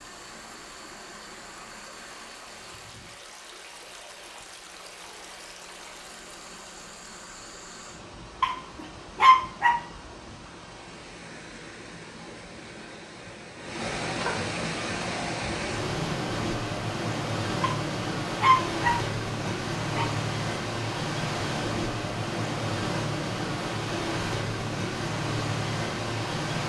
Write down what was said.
(no speech)